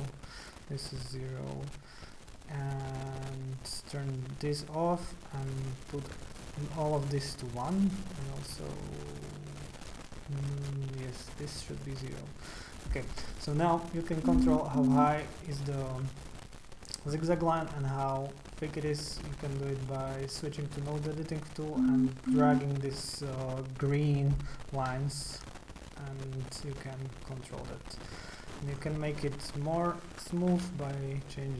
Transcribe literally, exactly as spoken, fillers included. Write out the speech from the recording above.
this is zero, and turn this off and put all of this to one, and also mm, yes, this should be zero. Okay, so now you can control how high is the zigzag line and how thick it is. You can do it by switching to node editing tool and dragging these uh, green lines, and you can control that. And you can make it more smooth by changing